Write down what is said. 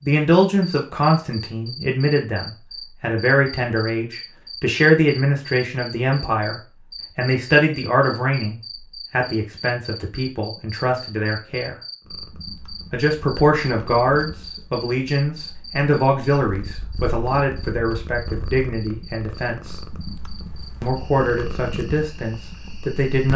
The indulgence of Constantine admitted them, at a very tender age, to share the administration of the empire, and they studied the art of reigning, at the expense of the people entrusted to their care. A just proportion of guards, of legions, and of auxiliaries was allotted for their respective dignity and defense. Some were quartered at such a distance that they did